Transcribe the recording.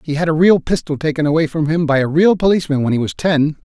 He had a real pistol taken away from him by a real policeman when he was 10.